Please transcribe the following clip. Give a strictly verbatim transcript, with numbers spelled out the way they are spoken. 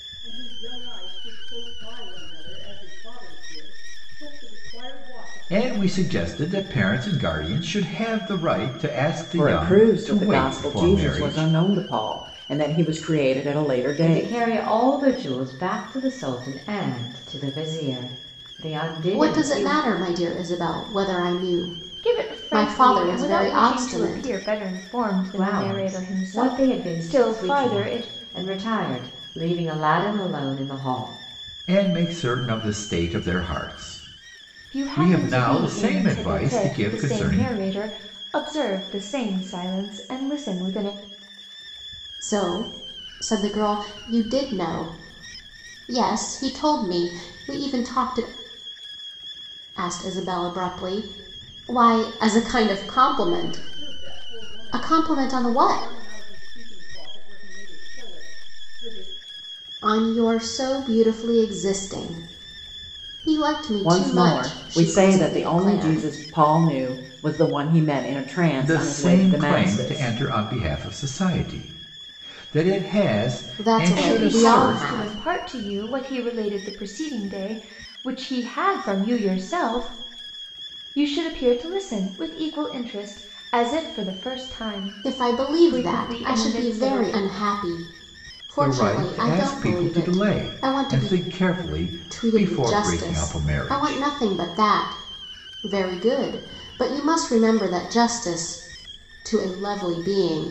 and whose young eyes stood close by one another as his father's did, took the required walk. And we suggested that parents and guardians should have the right to ask the For young it proves to that the wait gospel Jesus marriage. was unknown to Paul, and that he was created at a later date. To carry all the jewels back to the Sultan and to the Vizier. They undid. What does it matter, my dear Isabel, whether I knew? Give it my father is very obstinate. To appear better informed than wow. the narrator himself. What they had been still farther, it and retired, leaving Aladdin alone in the hall. And make certain of the state of their hearts. You we have now the same advice to give the concerning. Same narrator, observe the same silence and listen within it. So, said the girl, you did know. Yes, he told me. We even talked it. Asked Isabel abruptly. Why, as a kind of compliment. A compliment on what? On your so beautifully existing. He liked me Once too much. Once more, we say that the only Jesus Paul knew was the one he met in a trance on his way to Damascus. The same claim to enter on behalf of society. That it has, That's and should assert to impart to you what he related the preceding day, which he had from you yourself. You should appear to listen with equal interest, as if for the first time. If I believe that, I should be very unhappy. Fortunately, the right to I ask don't people to delay I want to and think carefully before breaking up a marriage. I want nothing but that. Very good, but you must remember that justice to a lovely being